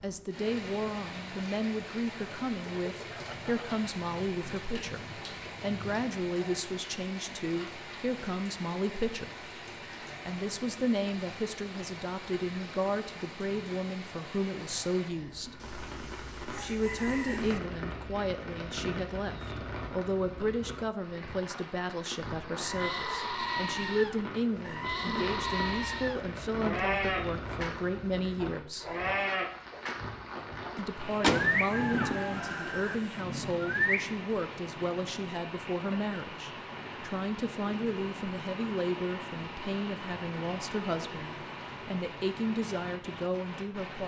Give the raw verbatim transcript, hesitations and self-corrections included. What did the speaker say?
As the day wore on, the men would greet her coming with, "Here comes Molly with her pitcher," and gradually this was changed to, "Here comes Molly Pitcher," and this was the name that history has adopted in regard to the brave woman for whom it was so used. She returned to England quietly as she had left, although a British government placed a battleship at her service, and she lived in England, engaged in useful and philanthropic work for a great many years. Departed, Molly returned to the Irving household, where she worked as well as she had before her marriage, trying to find relief in the heavy labor from the pain of having lost her husband and the aching desire to go and do her part